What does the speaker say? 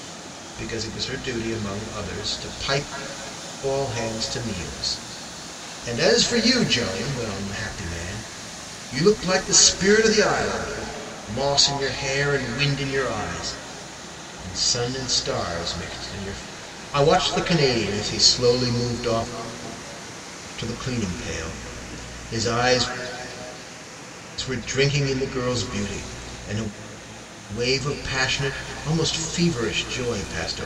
because it was her duty, among others, to pipe all hands to meals. And as for you, Joe, well, unhappy man, you looked like the spirit of the island, with moss in your hair and wind in your eyes, and sun and stars mixed in your face. I watched the Canadian as he slowly moved off to the cleaning pail. His eyes were drinking in the girl's beauty, and a wave of passionate, almost feverish joy passed